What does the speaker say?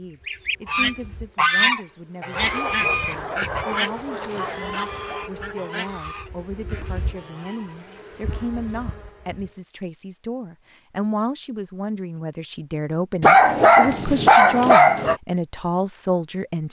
relieved. It seemed as if wonders would never cease that day. But while rejoicings were still loud over the departure of the enemy, there came a knock at Mrs. Tracy's door, and while she was wondering whether she dared open it, it was pushed ajar, and a tall soldier entered.